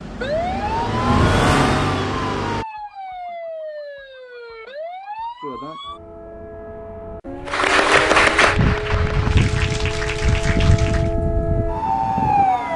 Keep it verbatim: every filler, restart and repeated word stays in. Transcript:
Buradan